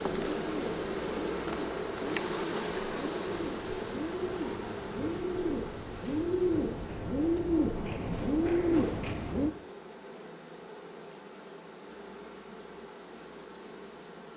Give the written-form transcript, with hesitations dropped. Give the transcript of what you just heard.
(no speech)